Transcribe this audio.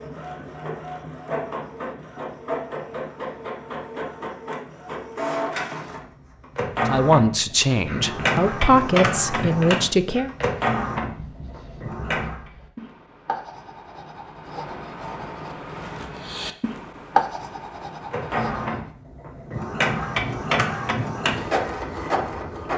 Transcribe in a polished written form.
I want to change. Out pockets in which to carry.